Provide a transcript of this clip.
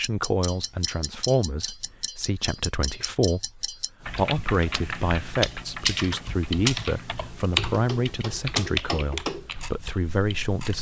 induction coils and transformers, see chapter 24, are operated by effects produced through the ether from the primary to the secondary coil, but through very short distances.